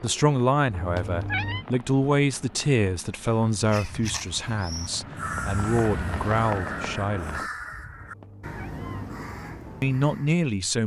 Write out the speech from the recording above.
The strong lion, however, licked always the tears that fell on Zarathustra's hands, and roared and growled shyly. Not nearly so